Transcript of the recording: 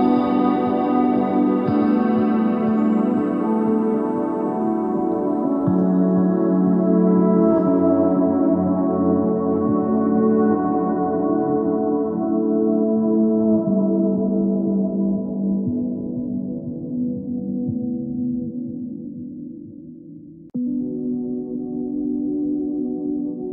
(no speech)